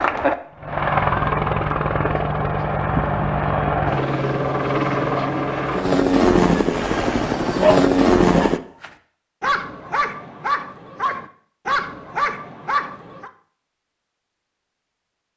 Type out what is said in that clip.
(no speech)